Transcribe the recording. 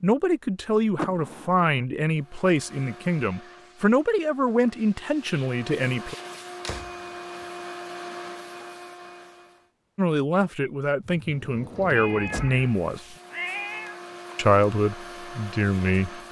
nobody could tell you how to find any place in the kingdom, for nobody ever went intentionally to any place. Generally left it without thinking to inquire what its name was. Childhood, dear me.